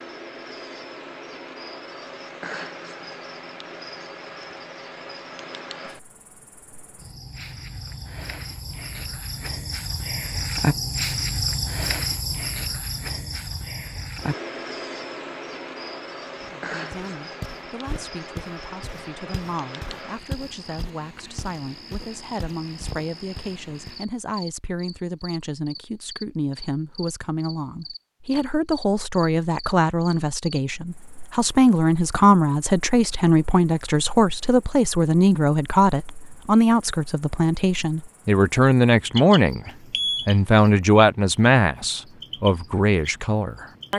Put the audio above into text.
The last speech was an apostrophe to the Mall, after which Zev waxed silent, with his head among the spray of the acacias, and his eyes peering through the branches in acute scrutiny of him who was coming along. He had heard the whole story of that collateral investigation, how Spangler and his comrades had traced Henry Poindexter's horse to the place where the Negro had caught it, on the outskirts of the plantation. They returned the next morning, and found a gelatinous mass of grayish color.